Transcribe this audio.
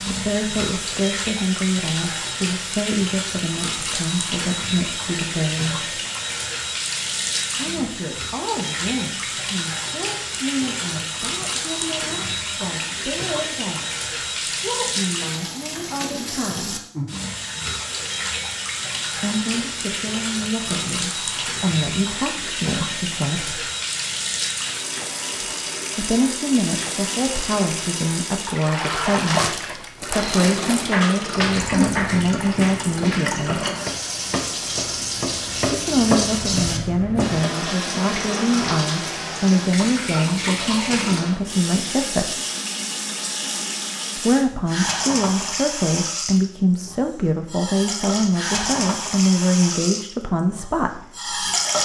Therefore, it was scarcely hungry at all. He was so eager for the next time so that he might see the bird. I want to all this. And just me I thought to myself, like this. What in my head all the time? I'm going to sit there and look at you and let you talk to me, he said. Within a few minutes, the whole palace was in an uproar of excitement. Preparations were made for the ascent of the nightingales immediately. She could only look at him again and again with her soft loving eyes, and again lifting her hand that he might kiss it. Whereupon she lost her face and became so beautiful that he fell in love with her, and they were engaged upon the spot.